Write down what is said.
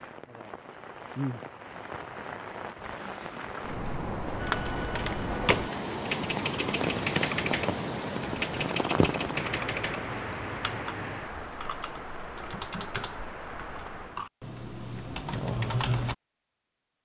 (no speech)